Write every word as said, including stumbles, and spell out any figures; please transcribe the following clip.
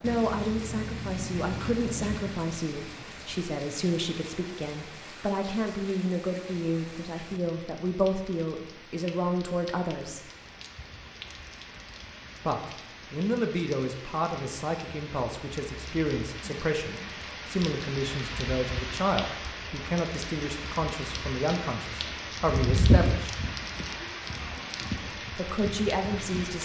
No, I didn't sacrifice you. I couldn't sacrifice you, she said as soon as she could speak again. But I can't believe in the good for you that I feel, that we both feel, is a wrong toward others. But when the libido is part of a psychic impulse which has experienced suppression, similar conditions to those of a child, you cannot distinguish the conscious from the unconscious, are re-established. But could she ever cease to